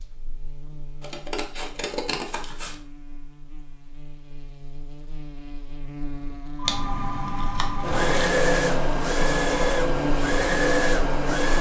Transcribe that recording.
(no speech)